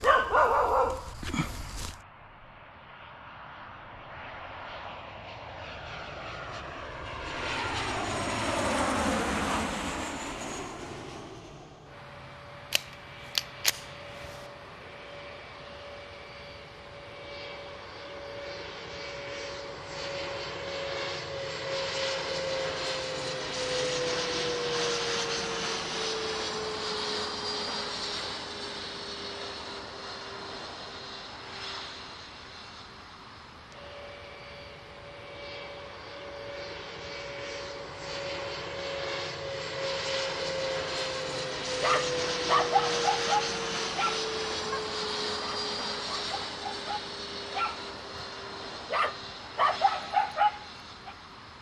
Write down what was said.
(no speech)